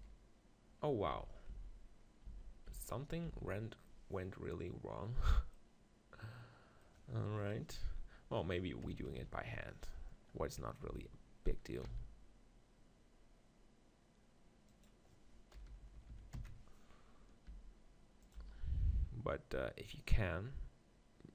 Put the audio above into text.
Oh wow, something went really wrong. All right, well, maybe we're doing it by hand. What's not really a big deal. But if you can,